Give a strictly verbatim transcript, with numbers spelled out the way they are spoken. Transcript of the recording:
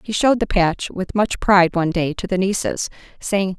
He showed the patch with much pride one day to the nieces, saying,